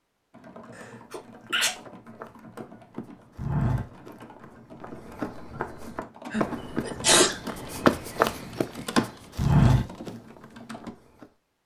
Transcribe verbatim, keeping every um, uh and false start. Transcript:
(no speech)